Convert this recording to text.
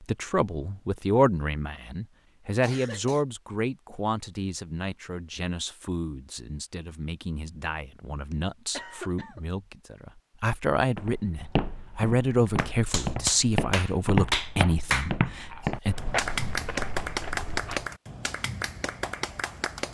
The trouble with the ordinary man is that he absorbs great quantities of nitrogenous foods instead of making his diet one of nuts, fruit, milk, etc. After I had written it, I read it over carefully to see if I had overlooked anything.